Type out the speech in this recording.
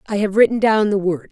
I have written down the word.